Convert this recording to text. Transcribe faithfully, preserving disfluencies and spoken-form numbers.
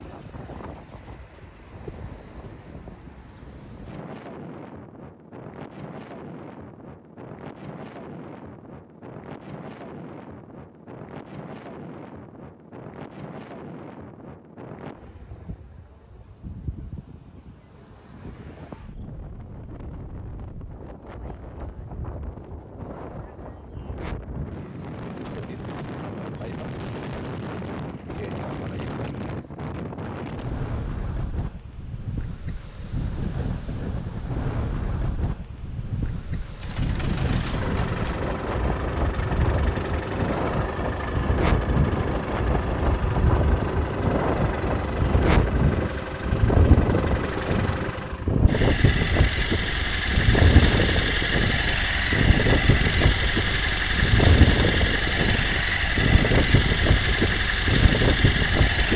Is it's a business uh, bypass area management.